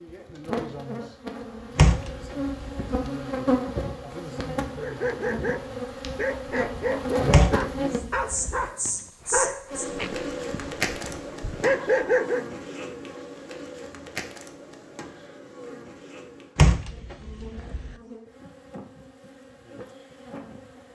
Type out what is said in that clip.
(no speech)